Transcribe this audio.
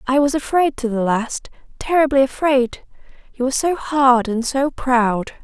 I was afraid to the last, terribly afraid. You were so hard and so proud.